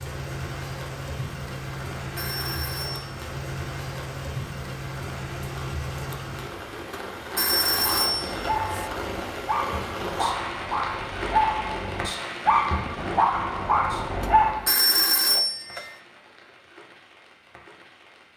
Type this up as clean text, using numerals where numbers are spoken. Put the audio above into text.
(no speech)